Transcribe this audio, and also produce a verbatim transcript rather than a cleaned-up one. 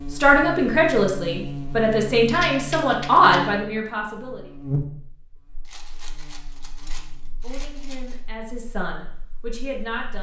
starting up incredulously, but at the same time somewhat awed by the mere possibility. Owning him as his son, which he had not done